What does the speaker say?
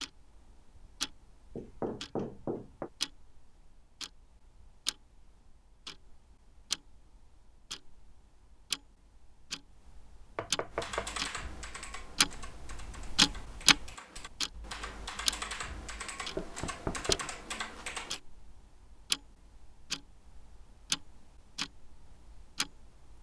(no speech)